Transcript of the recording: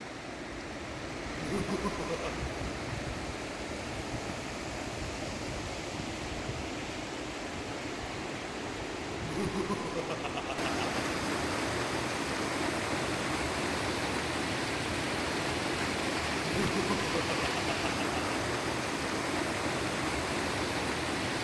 (no speech)